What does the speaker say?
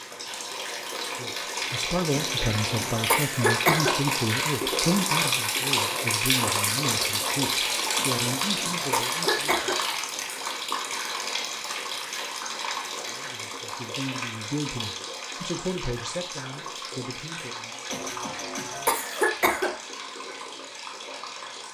As part of the exercise of biotechnology, students think some part of the world is being harmonious and sweet. They are building each quarter page set down for the people.